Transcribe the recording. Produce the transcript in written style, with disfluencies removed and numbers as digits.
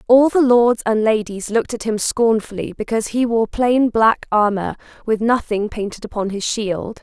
All the lords and ladies looked at him scornfully because he wore plain black armor with nothing painted upon his shield.